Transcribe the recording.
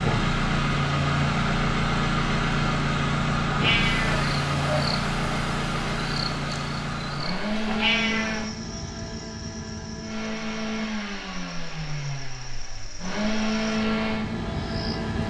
(no speech)